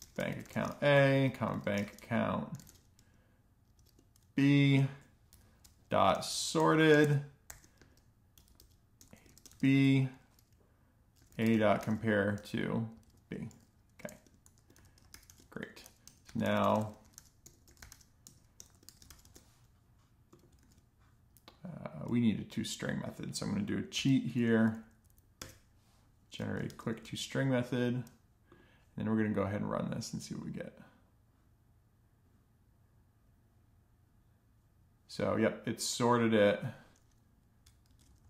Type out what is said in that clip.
bank account A, comma, bank account B, dot sorted, B, A dot compare to B. Okay, great. Now, we need a toString method. So I'm going to do a cheat here, generate a quick toString method, and then we're going to go ahead and run this and see what we get. So, yep, it sorted it